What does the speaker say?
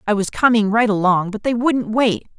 I was coming right along, but they wouldn't wait.